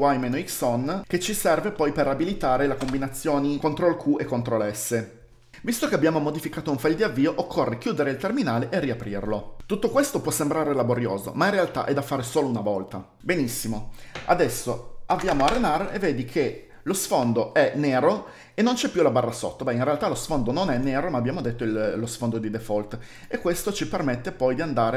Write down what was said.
Y-X on, che ci serve poi per abilitare le combinazioni CTRL-Q e CTRL-S. Visto che abbiamo modificato un file di avvio, occorre chiudere il terminale e riaprirlo. Tutto questo può sembrare laborioso, ma in realtà è da fare solo una volta. Benissimo, adesso avviamo Arenar e vedi che lo sfondo è nero e non c'è più la barra sotto. Beh, in realtà lo sfondo non è nero, ma abbiamo detto lo sfondo di default, e questo ci permette poi di andare